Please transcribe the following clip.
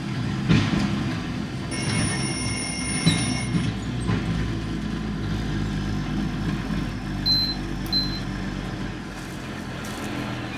(no speech)